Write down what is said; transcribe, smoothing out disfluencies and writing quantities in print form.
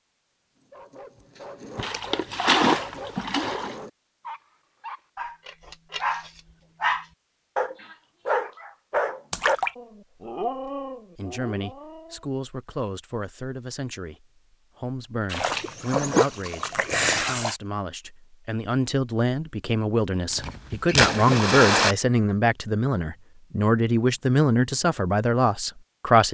In Germany, schools were closed for a third of a century. Homes burned, women outraged, towns demolished, and the untilled land became a wilderness. He could not wrong the birds by sending them back to the milliner, nor did he wish the milliner to suffer by their loss. Cross